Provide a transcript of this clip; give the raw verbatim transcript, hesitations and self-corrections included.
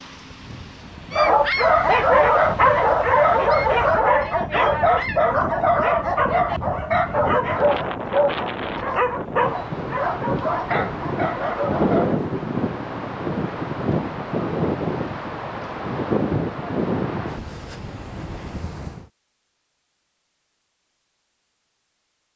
(no speech)